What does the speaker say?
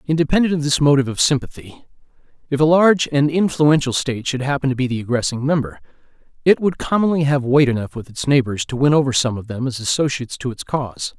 independent of this motive of sympathy. If a large and influential state should happen to be the aggressing member, it would commonly have weight enough with its neighbors to win over some of them as associates to its cause.